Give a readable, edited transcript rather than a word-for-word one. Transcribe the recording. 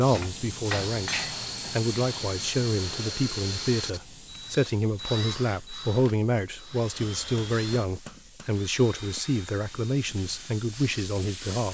arms before their rank, and would likewise show him to the people in the theatre, setting him upon his lap, or holding him out whilst he was still very young, and was sure to receive their acclamations and good wishes on his behalf.